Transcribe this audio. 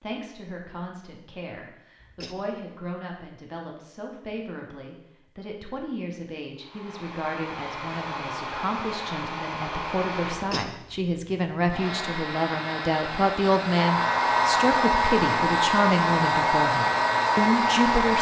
Thanks to her constant care, the boy had grown up and developed so favorably that at 20 years of age he was regarded as one of the most accomplished gentlemen at the court of Versailles. She has given refuge to her lover, no doubt, thought the old man, struck with pity for the charming woman before him. Jupiter